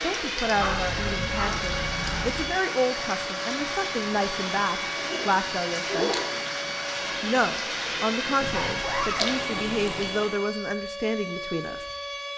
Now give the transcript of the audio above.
Don't be put out on our eating pancakes. It's a very old custom, and there's something nice in that, laughed Alyosha. No, on the contrary, but Dmitri behaved as though there was an understanding between us.